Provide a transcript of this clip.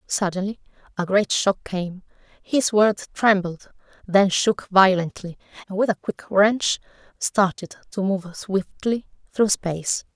Suddenly, a great shock came. His sword trembled, then shook violently, and with a quick wrench, started to move swiftly through space.